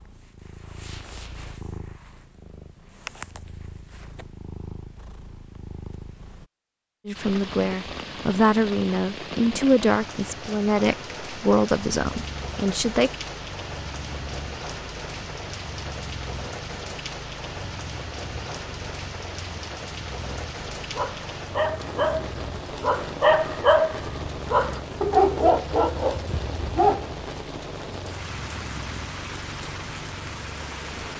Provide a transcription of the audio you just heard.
From the glare of that arena into a dark and splenetic world of his own. And should they